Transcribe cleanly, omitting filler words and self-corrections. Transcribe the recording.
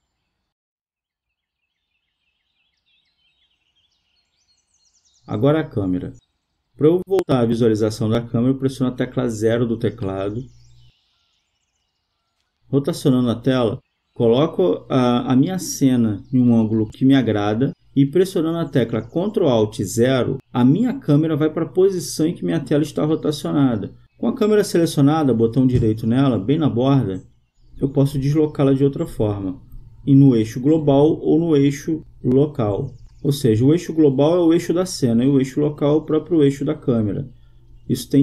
Agora a câmera. Para eu voltar à visualização da câmera, eu pressiono a tecla 0 do teclado. Rotacionando a tela, coloco a minha cena em um ângulo que me agrada e pressionando a tecla Ctrl Alt 0, a minha câmera vai para a posição em que minha tela está rotacionada. Com a câmera selecionada, botão direito nela, bem na borda, eu posso deslocá-la de outra forma, e no eixo global ou no eixo local. Ou seja, o eixo global é o eixo da cena e o eixo local é o próprio eixo da câmera. Isso tem